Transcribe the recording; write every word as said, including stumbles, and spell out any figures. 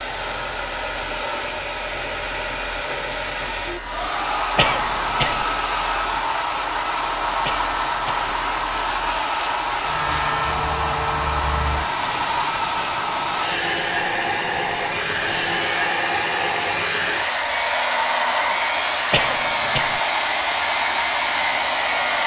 (no speech)